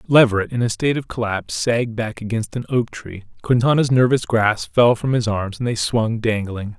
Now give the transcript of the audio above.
Leverett, in a state of collapse, sagged back against an oak tree. Quintana's nervous grasp fell from his arms, and they swung dangling.